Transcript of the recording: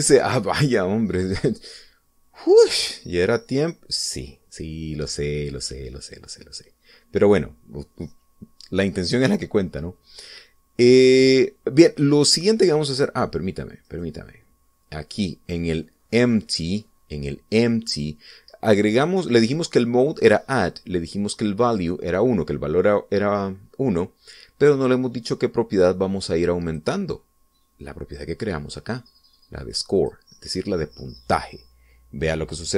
Vaya, hombre. ¿Y era tiempo? Sí, lo sé. Pero bueno, la intención es la que cuenta, ¿no? Bien, lo siguiente que vamos a hacer... permítame. Aquí, en el empty, agregamos, le dijimos que el mode era add, le dijimos que el value era 1, que el valor era 1, pero no le hemos dicho qué propiedad vamos a ir aumentando. La propiedad que creamos acá, la de score, es decir, la de puntaje. Vea lo que sucede.